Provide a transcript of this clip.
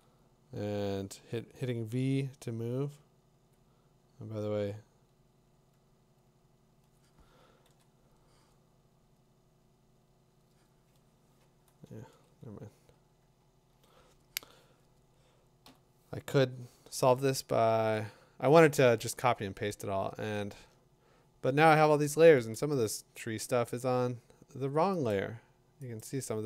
and hitting V to move. And by the way, never mind. I could solve this by, I wanted to just copy and paste it all, but now I have all these layers, and some of this tree stuff is on the wrong layer. You can see some of